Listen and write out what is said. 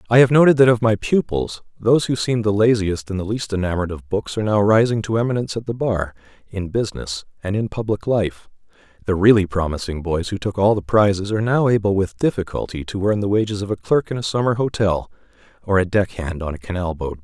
I have noted that of my pupils, those who seemed the laziest and the least enamored of books are now rising to eminence at the bar, in business, and in public life. The really promising boys who took all the prizes are now able with difficulty to earn the wages of a clerk in a summer hotel, or a deckhand on a canal boat.